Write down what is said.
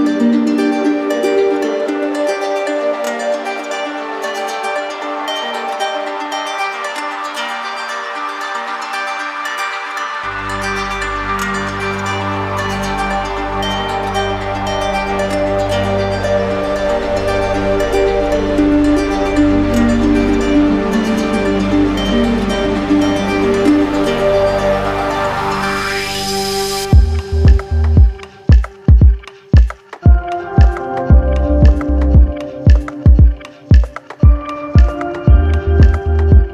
(no speech)